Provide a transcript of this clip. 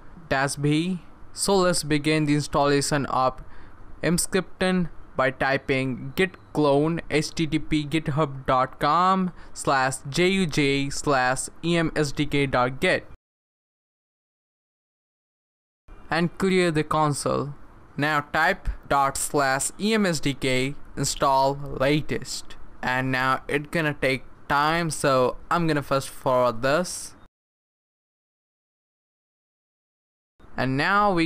-B. So let's begin the installation of Emscripten by typing git clone http://github.com/juj/emsdk.git and clear the console. Now type /emsdk install latest, and now it's gonna take time, so I'm gonna fast forward this. And now we